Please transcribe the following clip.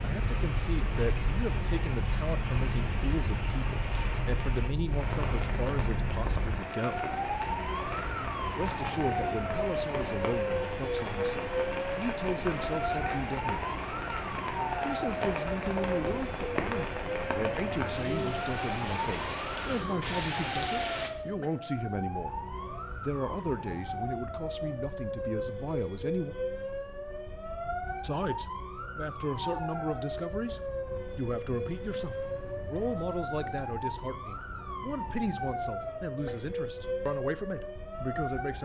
I have to concede that you have taken the talent for making fools of people, and for demeaning oneself as far as it's possible to go. Rest assured that when Palisar is alone and reflects on himself, he tells himself something different. He says there's nothing in the world but honor. An ancient saying which doesn't mean a thing. And my father confesses, you won't see him anymore. There are other days when it would cost me nothing to be as vile as anyone. Besides, after a certain number of discoveries, you have to repeat yourself. Role models like that are disheartening. One pities oneself and loses interest. Run away from it, because it makes